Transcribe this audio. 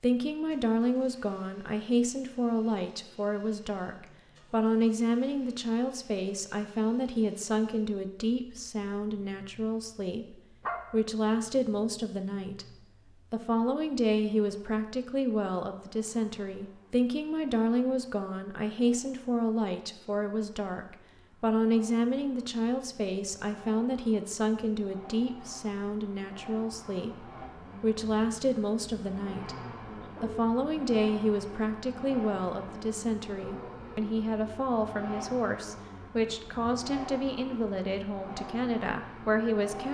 Thinking my darling was gone, I hastened for a light, for it was dark. But on examining the child's face, I found that he had sunk into a deep, sound, natural sleep, which lasted most of the night. The following day he was practically well of the dysentery. Thinking my darling was gone, I hastened for a light, for it was dark. But on examining the child's face, I found that he had sunk into a deep, sound, natural sleep, which lasted most of the night. The following day he was practically well of the dysentery, and he had a fall from his horse, which caused him to be invalided home to Canada, where he was